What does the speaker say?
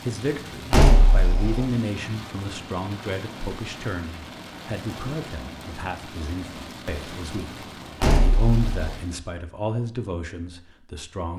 His victory, by relieving the nation from the strong dread of popish tyranny, had deprived him of half his influence. Faith was weak. He owned that, in spite of all his devotions, the strong